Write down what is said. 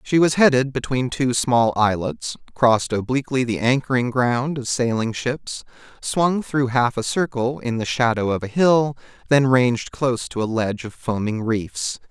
She was headed between two small islets, crossed obliquely the anchoring ground of sailing ships, swung through half a circle in the shadow of a hill, then ranged close to a ledge of foaming reefs,